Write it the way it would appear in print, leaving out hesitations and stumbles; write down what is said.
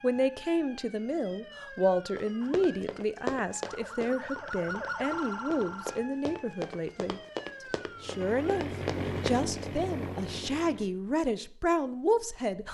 When they came to the mill, Walter immediately asked if there had been any wolves in the neighborhood lately. Sure enough, just then a shaggy reddish-brown wolf's head